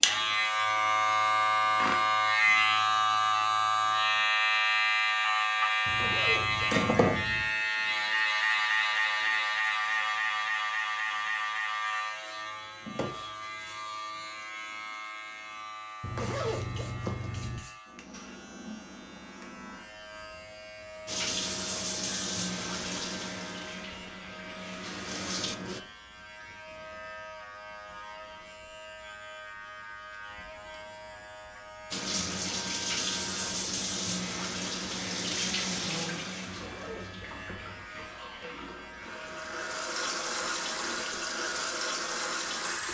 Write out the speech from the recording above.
(no speech)